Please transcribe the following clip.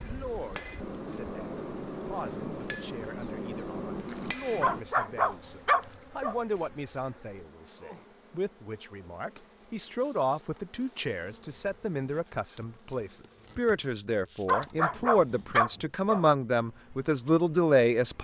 Lord, said Danny, pausing with a chair under either arm. Lord, Mr. Veruso, I wonder what Miss Anthea will say. With which remark, he strode off with the 2 chairs to set them in their accustomed places. The conspirators, therefore, implored the prince to come among them with as little delay as possible.